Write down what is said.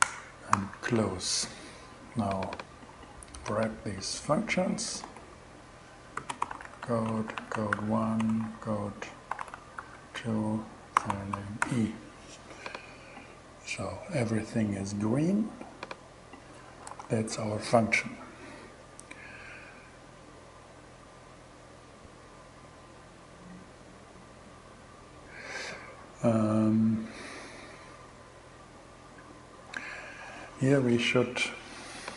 and close. Now wrap these functions, code 1, code 2, and E. So everything is green. That's our function. Here we should